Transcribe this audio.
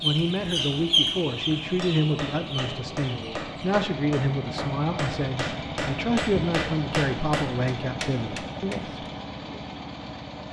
When he met her the week before, she had treated him with the utmost esteem. Now she greeted him with a smile and said, "I trust you have not come to carry Papa away in captivity."